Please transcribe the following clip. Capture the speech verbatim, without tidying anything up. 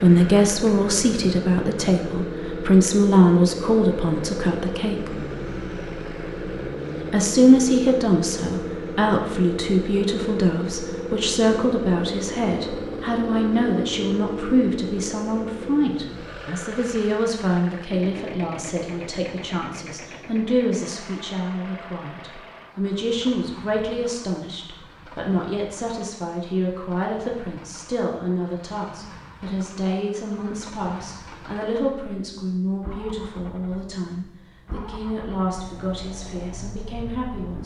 When the guests were all seated about the table, Prince Milan was called upon to cut the cake. As soon as he had done so, out flew two beautiful doves, which circled about his head. "How do I know that she will not prove to be some old fright?" As the vizier was firm, the caliph at last said he would take the chances and do as the speech hour required. The magician was greatly astonished, but not yet satisfied. He required of the prince still another task. But as days and months passed, and the little prince grew more beautiful all the time, the king at last forgot his fears and became happy once